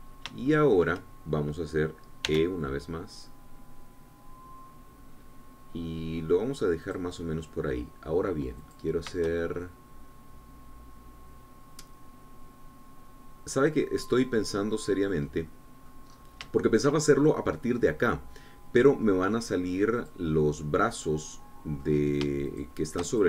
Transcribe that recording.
Y ahora vamos a hacer E una vez más. Y lo vamos a dejar más o menos por ahí. Ahora bien, quiero hacer... ¿Sabe que estoy pensando seriamente? Porque pensaba hacerlo a partir de acá, pero me van a salir los brazos que están sobre